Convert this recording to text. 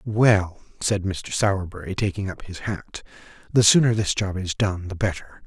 "Well," said Mr. Sowerberry, taking up his hat, "the sooner this job is done, the better.